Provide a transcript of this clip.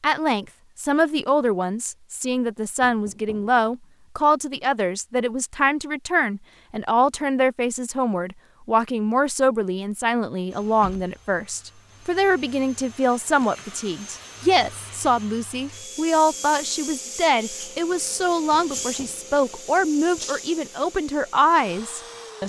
At length, some of the older ones, seeing that the sun was getting low, called to the others that it was time to return, and all turned their faces homeward, walking more soberly and silently along than at first, for they were beginning to feel somewhat fatigued. "Yes," sobbed Lucy. "We all thought she was dead. It was so long before she spoke, or moved, or even opened her eyes."